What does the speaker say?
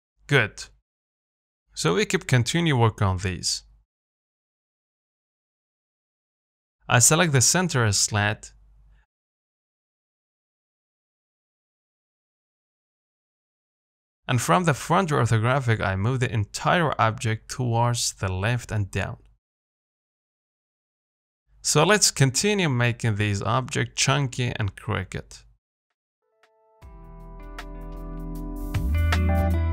Good. So we can continue work on these. I select the center as slant. And from the front orthographic, I move the entire object towards the left and down. So let's continue making these objects chunky and crooked.